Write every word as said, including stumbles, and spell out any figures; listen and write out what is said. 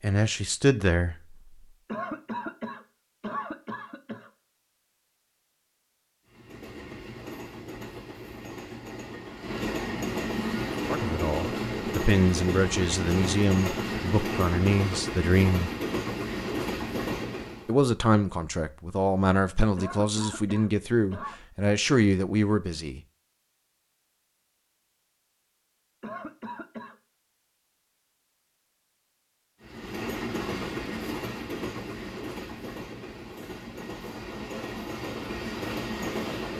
And as she stood there, the pins and brooches of the museum, the book on her knees, the dream. It was a time contract with all manner of penalty clauses if we didn't get through, and I assure you that we were busy.